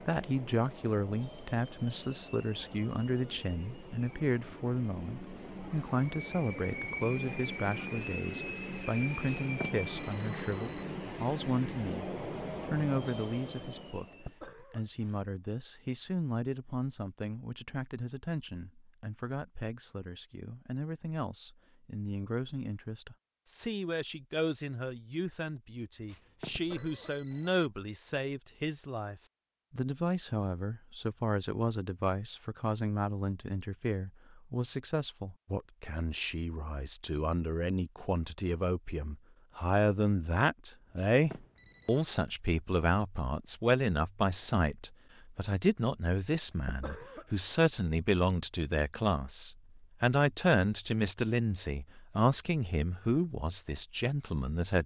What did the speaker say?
That he jocularly tapped Mrs. Sliderskew under the chin, and appeared, for the moment, inclined to celebrate the close of his bachelor days by imprinting a kiss on her shrivelled "All's one to me." Turning over the leaves of his book as he muttered this, he soon lighted upon something which attracted his attention, and forgot Peg Sliderskew and everything else in the engrossing interest. See where she goes in her youth and beauty, she who so nobly saved his life. The device, however, so far as it was a device for causing Madeline to interfere, was successful. What can she rise to under any quantity of opium? Higher than that, eh? All such people of our parts well enough by sight, but I did not know this man, who certainly belonged to their class. And I turned to Mr. Lindsey, asking him who was this gentleman that had